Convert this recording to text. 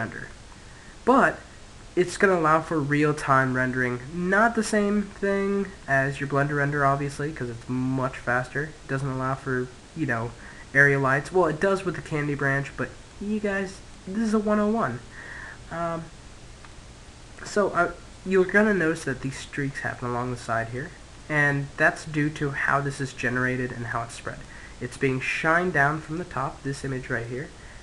render. But it's going to allow for real-time rendering. Not the same thing as your Blender render, obviously, because it's much faster. It doesn't allow for, you know, area lights. Well, it does with the Candy Branch, but you guys, this is a 101. You're going to notice that these streaks happen along the side here, and that's due to how this is generated and how it's spread. It's being shined down from the top, this image right here,